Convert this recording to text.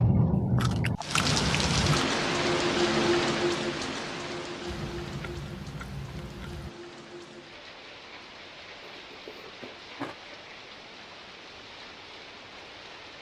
(no speech)